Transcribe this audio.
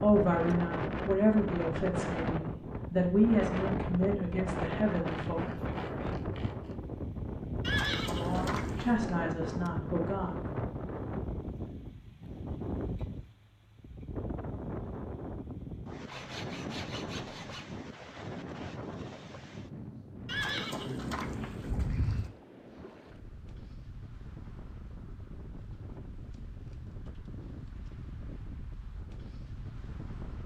O Varuna, wherever the offense may be, that we as men commit against the heavenly folk. Lord, chastise us not, O God.